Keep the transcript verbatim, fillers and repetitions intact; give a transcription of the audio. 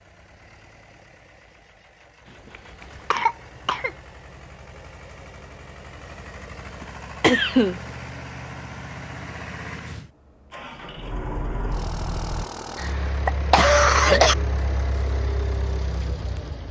(no speech)